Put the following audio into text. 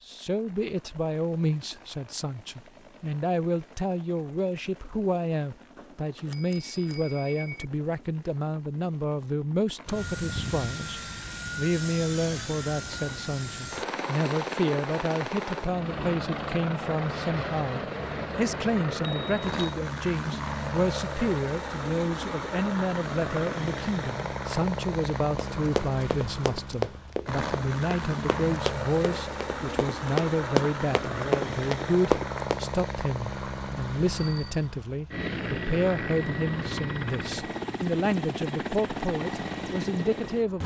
"So be it by all means," said Sancho, "and I will tell your worship who I am, that you may see whether I am to be reckoned among the number of the most talkative squires." "Leave me alone for that," said Sancho; "never fear but I'll hit upon the place it came from somehow." His claims on the gratitude of James were superior to those of any man of letters in the kingdom. Sancho was about to reply to his master, but the Knight of the Grove's voice, which was neither very bad nor very good, stopped him, and listening attentively, the pair heard him sing this: "In the language of the court poet was indicative of